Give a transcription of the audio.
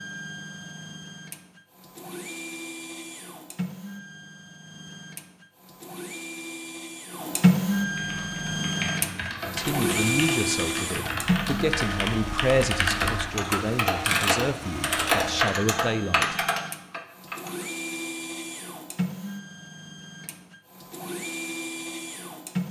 Continue to amuse yourself with it, forgetting how many prayers it has cost your good angel to preserve for you that shadow of daylight.